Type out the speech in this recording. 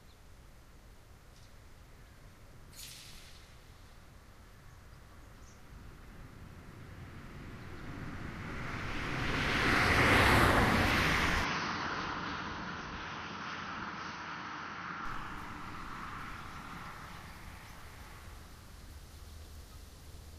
(no speech)